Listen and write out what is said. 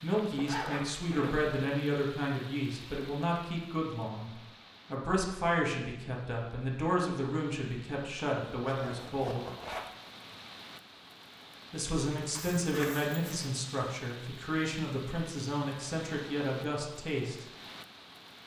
Milk yeast makes sweeter bread than any other kind of yeast, but it will not keep good long. A brisk fire should be kept up, and the doors of the room should be kept shut if the weather is cold. This was an extensive and magnificent structure, the creation of the prince's own eccentric yet august taste.